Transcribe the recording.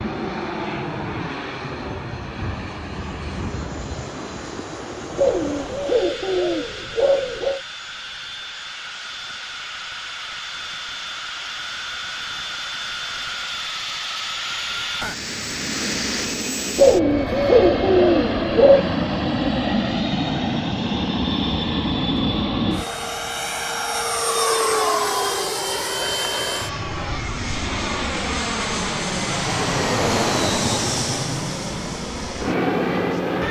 (no speech)